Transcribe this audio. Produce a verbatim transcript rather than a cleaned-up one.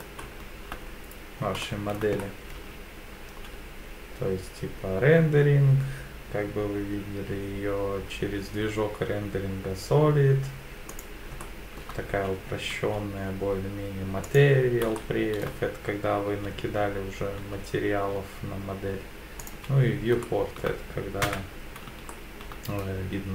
вашей модели. То есть типа рендеринг, как бы вы видели ее через движок рендеринга Solid. Такая упрощенная более-менее Material Pref, это когда вы накидали уже материалов на модель. Ну и Viewport, это когда ну, видно